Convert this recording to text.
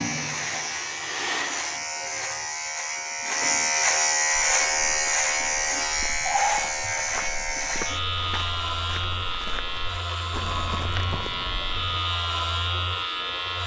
(no speech)